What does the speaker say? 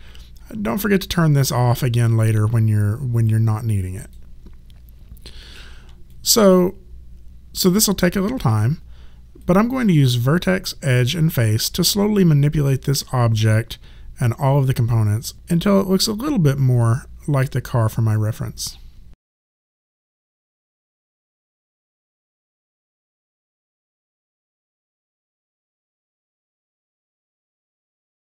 Don't forget to turn this off again later when you're not needing it. So this will take a little time, but I'm going to use vertex, edge, and face to slowly manipulate this object and all of the components until it looks a little bit more like the car from my reference.